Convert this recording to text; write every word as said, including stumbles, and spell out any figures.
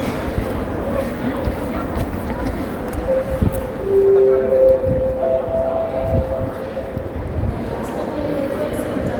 (no speech)